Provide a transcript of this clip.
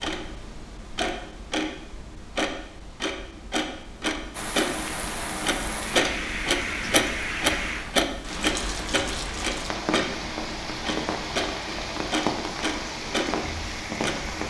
(no speech)